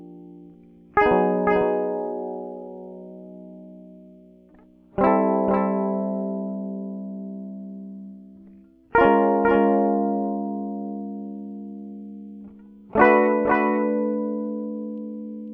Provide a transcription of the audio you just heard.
(no speech)